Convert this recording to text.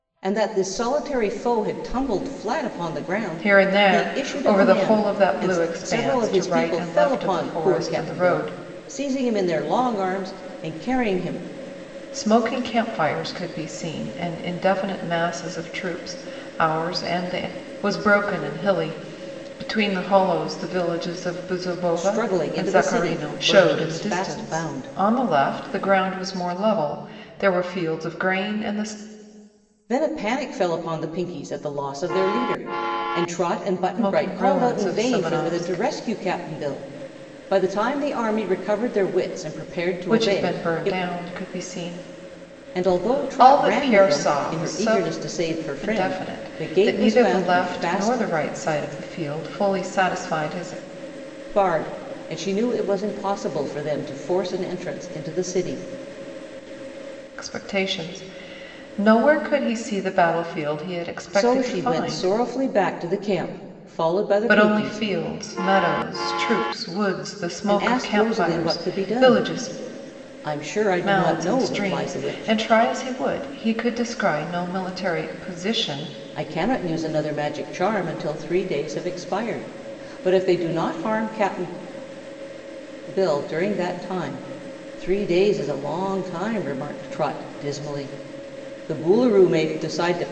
and that this solitary foe had tumbled flat upon the ground, here and there, over the whole of that blue expanse, several of his people fell upon poor Captain Road, seizing him in their long arms and carrying him. Smoking campfires could be seen, and indefinite masses of troops. Ours and theirs was broken and hilly. Between the hollows, the villages of Buzobova and Zakharino showed in the distance. On the left, the ground was more level. There were fields of grain and Then a panic fell upon the Pinkies at the loss of their leader, and Trot and Button-Bright called out in vain for them to rescue Captain Bill. By the time the army recovered their wits and prepared to obey, which had been burned down, could be seen. And although Trot ran with them in her eagerness to save her friend, the gate was neither the left nor the right side of the field fully satisfied his barred, and she knew it was impossible for them to force an entrance into the city. Expectations. Nowhere could he see the battlefield he had expected to find. So she went sorrowfully back to the camp, followed by the Pinkies. But only fields, meadows, troops, woods, the smoke of campfires, what could be done. Villages, I'm sure I do not know, replies the witch. And try as he would, he could descry no military position. I cannot use another magic charm until 3 days have expired. But if they do not harm Captain Bill during that time, 3 days is a long time, remarked Trot dismally. The Boolooroo may decide to